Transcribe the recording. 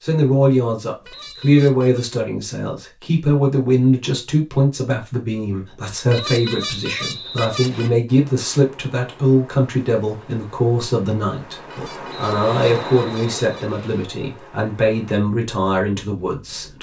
Send the royal yards up. Clear away the studding sails. Keep her with the wind just 2 points abaft the beam. That's her favourite position. But I think we may give the slip to that old country devil in the course of the night." And I accordingly set them at liberty, and bade them retire into the woods.